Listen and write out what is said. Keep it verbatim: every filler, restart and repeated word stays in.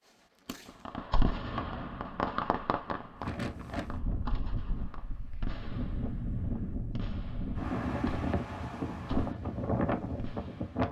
(no speech)